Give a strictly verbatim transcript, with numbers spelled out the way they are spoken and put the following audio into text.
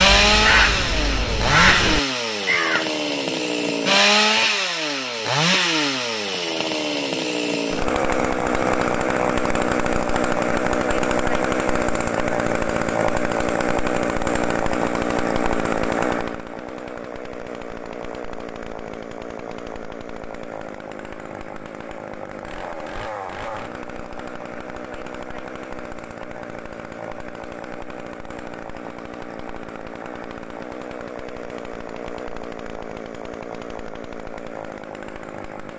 (no speech)